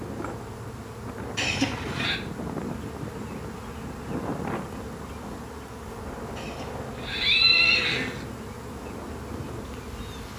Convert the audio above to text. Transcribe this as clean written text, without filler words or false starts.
(no speech)